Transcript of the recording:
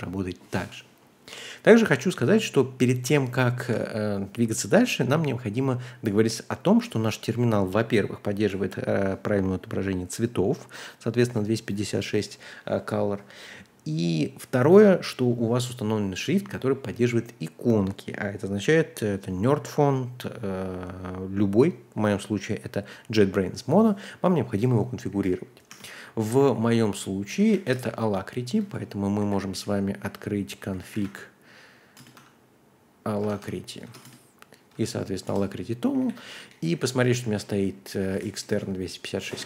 работать так же. Также хочу сказать, что перед тем, как двигаться дальше, нам необходимо договориться о том, что наш терминал, во-первых, поддерживает правильное отображение цветов, соответственно, 256 color. И второе, что у вас установлен шрифт, который поддерживает иконки, а это означает, это NerdFont, любой, в моем случае это JetBrains Mono, вам необходимо его конфигурировать. В моем случае это Alacrity, поэтому мы можем с вами открыть конфиг Alacrity и, соответственно, Alacrity Tool и посмотреть, что у меня стоит Extern 256